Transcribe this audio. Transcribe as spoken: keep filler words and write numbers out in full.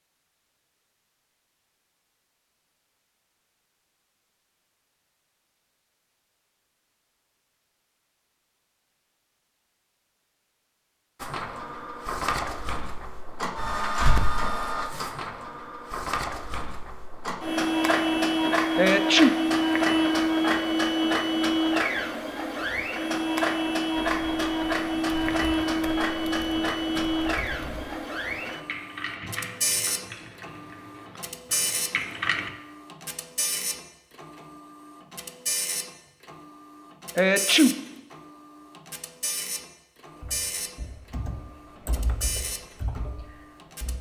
Action! Action!